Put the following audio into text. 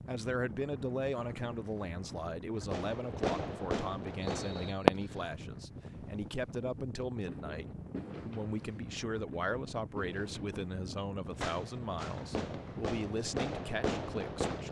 As there had been a delay on account of the landslide, it was 11 o'clock before Tom began sending out any flashes, and he kept it up until midnight, when we can be sure that wireless operators within a zone of 1,000 miles will be listening to catch clicks which